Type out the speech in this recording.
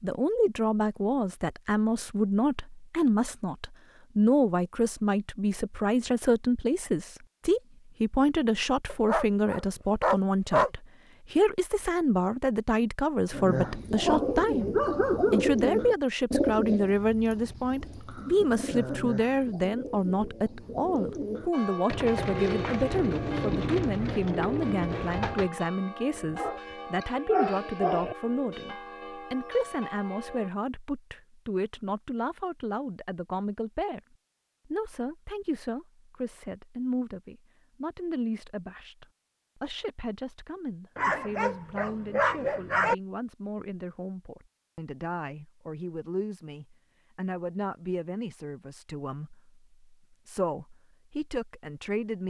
The only drawback was that Amos would not, and must not, know why Chris might be surprised at certain places. See, he pointed a short forefinger at a spot on one chart. Here is the sandbar that the tide covers for but a short time. And should there be other ships crowding the river near this point, we must slip through there then or not at all. Soon the watchers were given a better look, for the two men came down the gangplank to examine cases that had been brought to the dock for loading. And Chris and Amos were hard put to it not to laugh out loud at the comical pair. "No, sir, thank you, sir," Chris said, and moved away, not in the least abashed. A ship had just come in. The sailors browned and cheerful at being once more in their home port. "I'm going to die, or he would lose me, and I would not be of any service to him. So he took and traded me